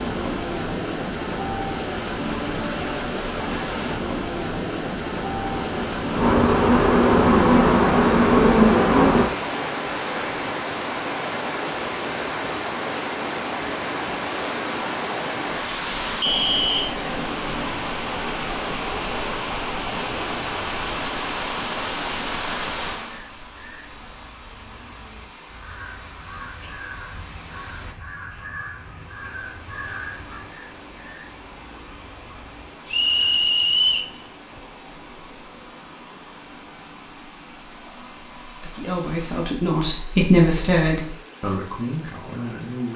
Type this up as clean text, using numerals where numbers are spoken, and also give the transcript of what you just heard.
The elbow felt it not. It never stirred.